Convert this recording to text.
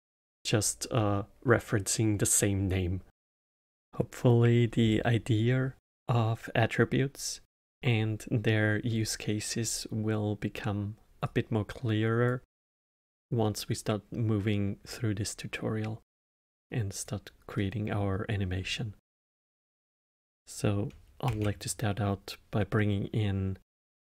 just referencing the same name. Hopefully the idea of attributes and their use cases will become a bit more clearer once we start moving through this tutorial and start creating our animation. So I'd like to start out by bringing in